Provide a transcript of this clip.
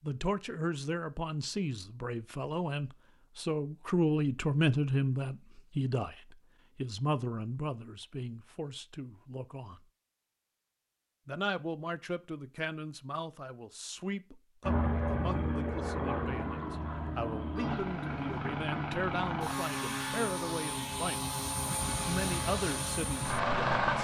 The torturers thereupon seized the brave fellow and so cruelly tormented him that he died, his mother and brothers being forced to look on. Then I will march up to the cannon's mouth. I will sweep up among the glistening bayonets. I will leap into the arena and tear down the flank and bear it away in triumph. Many other cities